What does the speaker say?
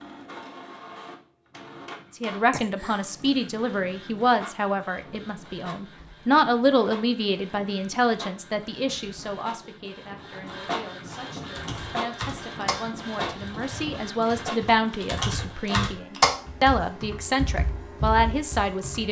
As he had reckoned upon a speedy delivery, he was, however, it must be owned, not a little alleviated by the intelligence that the issue so auspicated after an ordeal of such durance now testified once more to the mercy as well as to the bounty of the Supreme Being. Stella, the eccentric, while at his side was seated